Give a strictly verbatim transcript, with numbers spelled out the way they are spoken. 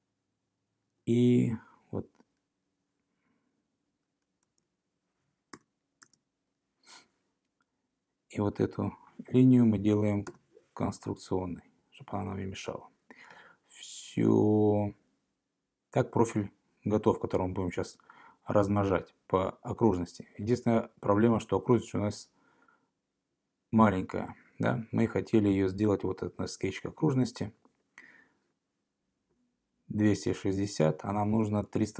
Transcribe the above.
И вот и вот эту линию мы делаем конструкционной, чтобы она нам не мешала. Все. Так профиль готов, который мы будем сейчас размножать по окружности. Единственная проблема, что окружность у нас маленькая. Да? Мы хотели ее сделать, вот этот наш скетч окружности двести шестьдесят, а нам нужно триста